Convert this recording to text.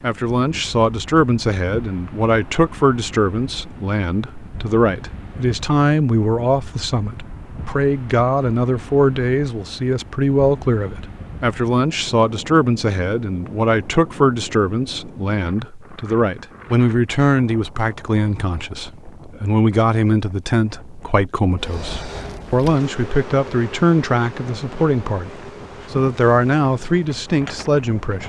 After lunch, saw a disturbance ahead and what I took for a disturbance, land, to the right. It is time we were off the summit. Pray God another 4 days will see us pretty well clear of it. After lunch, saw a disturbance ahead and what I took for a disturbance, land, to the right. When we returned, he was practically unconscious. And when we got him into the tent, quite comatose. For lunch, we picked up the return track of the supporting party, so that there are now 3 distinct sledge impressions.